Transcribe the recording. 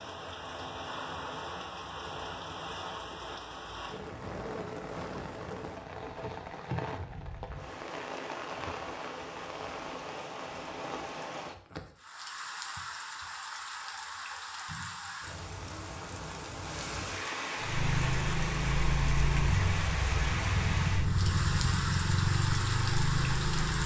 (no speech)